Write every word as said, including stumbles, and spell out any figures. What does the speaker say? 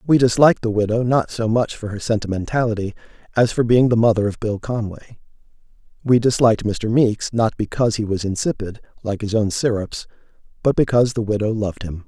We dislike the widow not so much for her sentimentality as for being the mother of Bill Conway. We disliked Mister Meeks not because he was insipid, like his own syrups, but because the widow loved him.